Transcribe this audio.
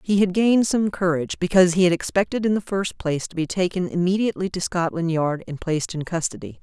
He had gained some courage because he had expected in the first place to be taken immediately to Scotland Yard and placed in custody.